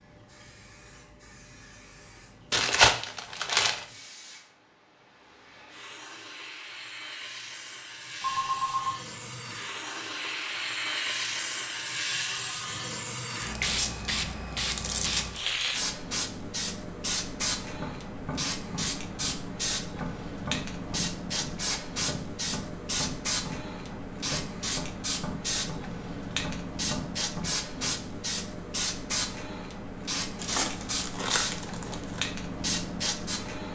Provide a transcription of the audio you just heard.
(no speech)